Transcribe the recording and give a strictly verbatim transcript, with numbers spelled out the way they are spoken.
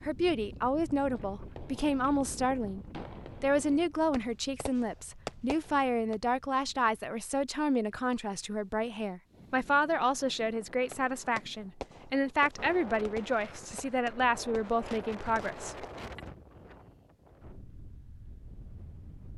Her beauty, always notable, became almost startling. There was a new glow in her cheeks and lips, new fire in the dark-lashed eyes that were so charming a contrast to her bright hair. My father also showed his great satisfaction, and in fact everybody rejoiced to see that at last we were both making progress.